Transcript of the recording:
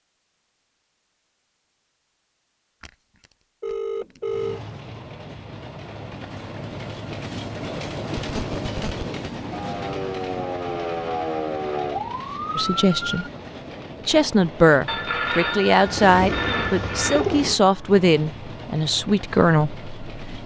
Suggestion. Chestnut burr, prickly outside, but silky soft within, and a sweet kernel.